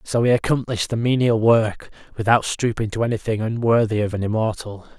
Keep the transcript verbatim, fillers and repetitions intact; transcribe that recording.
So he accomplished the menial work without stooping to anything unworthy of an immortal.